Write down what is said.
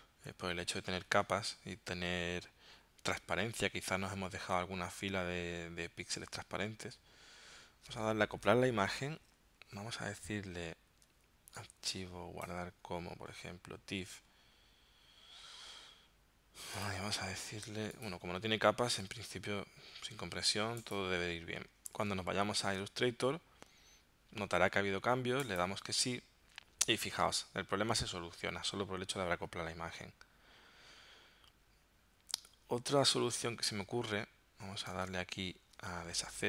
por el hecho de tener capas y tener transparencia. Quizás nos hemos dejado alguna fila de píxeles transparentes. Vamos a darle a acoplar la imagen. Vamos a decirle archivo, guardar como, por ejemplo, TIFF. Y vamos a decirle, bueno, como no tiene capas, en principio sin compresión, todo debe ir bien. Cuando nos vayamos a Illustrator, notará que ha habido cambios, le damos que sí, y fijaos, el problema se soluciona solo por el hecho de haber acoplado la imagen. Otra solución que se me ocurre, vamos a darle aquí a deshacer.